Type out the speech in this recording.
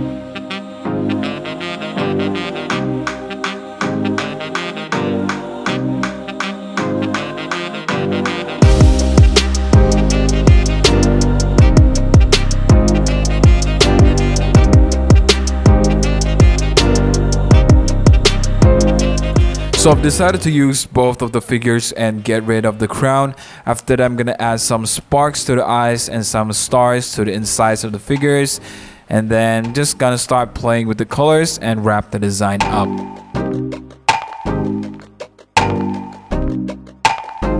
So I've decided to use both of the figures and get rid of the crown. After that, I'm gonna add some sparks to the eyes and some stars to the insides of the figures, and then just gonna start playing with the colors and wrap the design up.